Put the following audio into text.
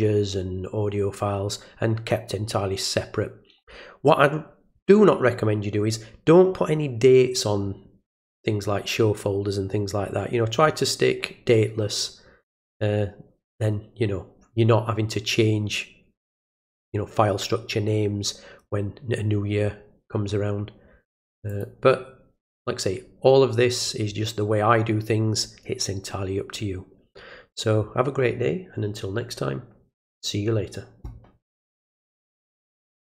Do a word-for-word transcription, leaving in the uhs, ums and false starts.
and audio files and kept entirely separate. What I do not recommend you do is don't put any dates on things like show folders and things like that. You know, try to stick dateless. Uh, then, you know, you're not having to change, you know, file structure names when a new year comes around. Uh, but like I say, all of this is just the way I do things. It's entirely up to you. So have a great day, and until next time, see you later.